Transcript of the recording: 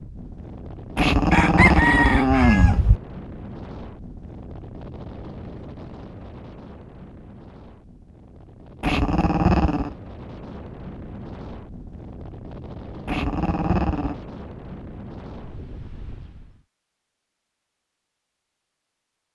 (no speech)